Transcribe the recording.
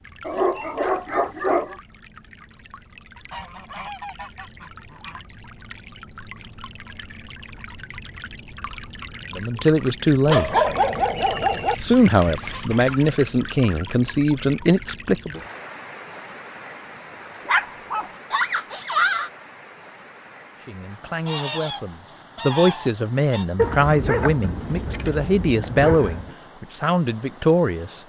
But until it was too late. Soon, however, the magnificent king conceived an inexplicable... and clanging of weapons, the voices of men and the cries of women mixed with a hideous bellowing, which sounded victorious.